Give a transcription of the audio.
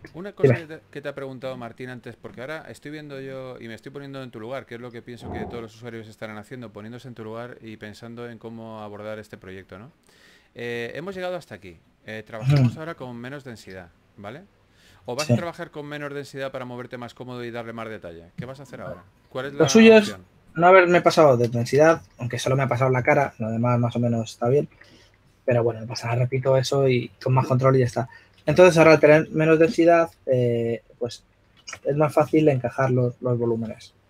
Una cosa que te ha preguntado Martín antes, porque ahora estoy viendo yo y me estoy poniendo en tu lugar, que es lo que pienso que todos los usuarios estarán haciendo, poniéndose en tu lugar y pensando en cómo abordar este proyecto, ¿no? Hemos llegado hasta aquí. Trabajamos ahora con menos densidad, ¿vale? ¿O vas a trabajar con menos densidad para moverte más cómodo y darle más detalle? ¿Qué vas a hacer ahora? ¿Cuál es la opción? No haberme pasado de densidad, aunque solo me ha pasado la cara, lo demás más o menos está bien. Pero bueno, pasará, repito eso y con más control y ya está. Entonces ahora al tener menos densidad, pues es más fácil encajar los volúmenes.